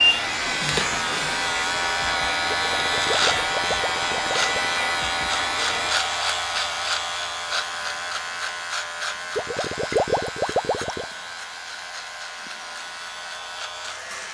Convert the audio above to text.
(no speech)